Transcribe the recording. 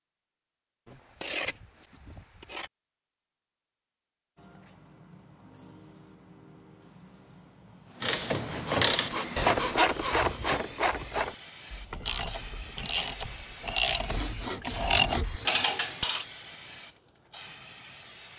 (no speech)